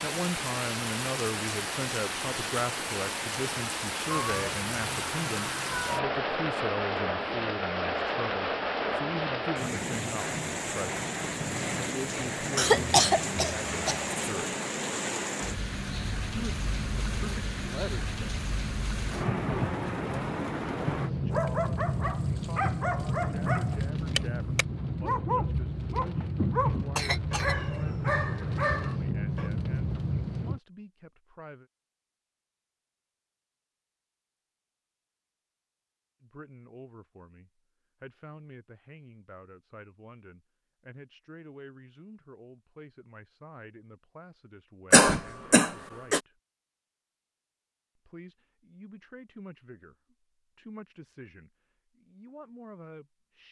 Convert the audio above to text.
At one time and another we had sent out topographical expeditions to survey and map the kingdom, but the pre-sale was in a food and nice trouble, so we had given the thing up for the present. Wants to be kept private. Britain over for me, had found me at the hanging bout outside of London, and had straightway resumed her old place at my side in the placidest way and right. Please, you betray too much vigor, too much decision. You want more of a